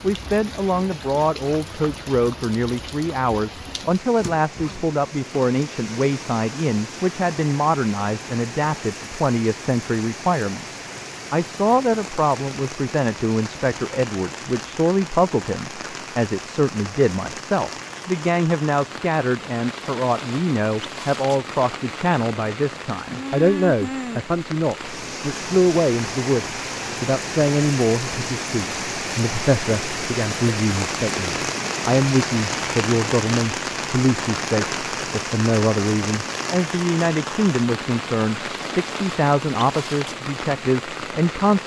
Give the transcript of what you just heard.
We sped along the broad old coach road for nearly 3 hours, until at last we pulled up before an ancient wayside inn which had been modernized and adapted to 20th century requirements. I saw that a problem was presented to Inspector Edwards which sorely puzzled him, as it certainly did myself. The gang have now scattered and, for aught we know, have all crossed the channel by this time. I don't know. I fancy not. It flew away into the woods. Without saying any more, he took his seat, and the professor began to resume his statement. I am with you, said Lord Godalming, for Lucy's sake, if for no other reason. As the United Kingdom was concerned, 60,000 officers, detectives, and constant